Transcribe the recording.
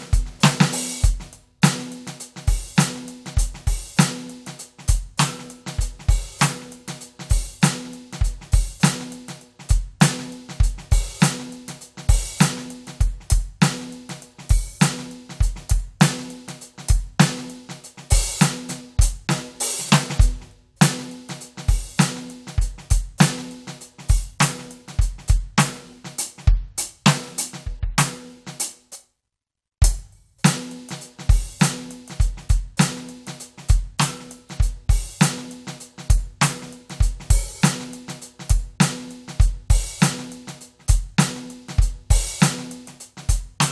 (no speech)